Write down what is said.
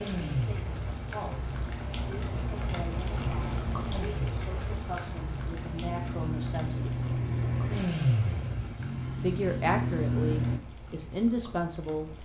Natural necessity. Figure accurately is indispensable